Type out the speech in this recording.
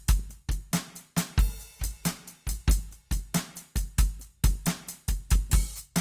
(no speech)